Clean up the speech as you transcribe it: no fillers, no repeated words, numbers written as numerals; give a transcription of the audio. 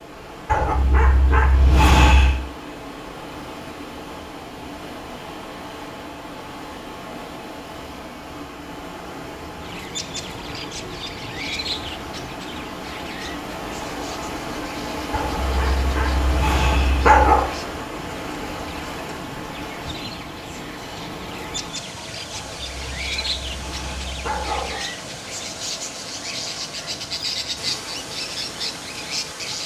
(no speech)